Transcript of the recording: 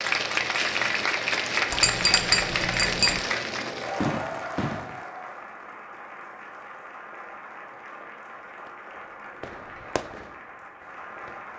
(no speech)